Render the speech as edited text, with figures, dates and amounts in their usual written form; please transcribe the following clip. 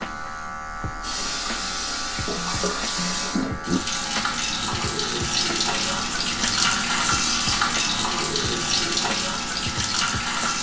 (no speech)